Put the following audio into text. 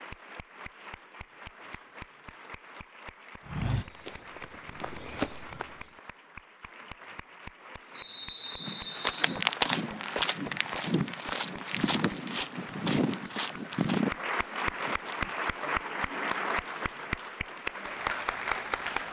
(no speech)